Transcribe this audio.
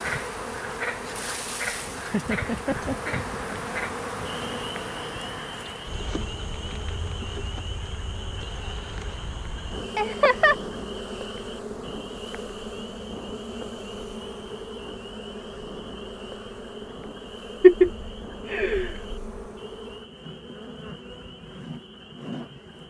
(no speech)